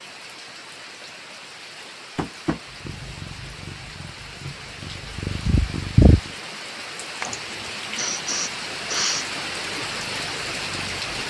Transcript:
(no speech)